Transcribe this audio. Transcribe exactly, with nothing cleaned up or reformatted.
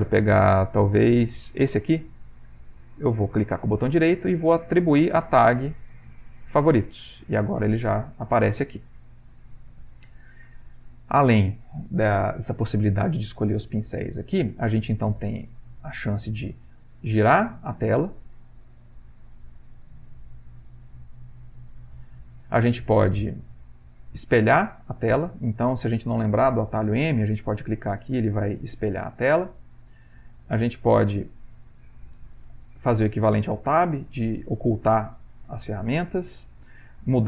Vou pegar talvez esse aqui. Eu vou clicar com o botão direito e vou atribuir a tag favoritos. E agora ele já aparece aqui. Além dessa possibilidade de escolher os pincéis aqui, a gente então tem a chance de girar a tela. A gente pode espelhar a tela. Então, se a gente não lembrar do atalho M, a gente pode clicar aqui, ele vai espelhar a tela. A gente pode fazer o equivalente ao Tab, de ocultar as ferramentas, mudar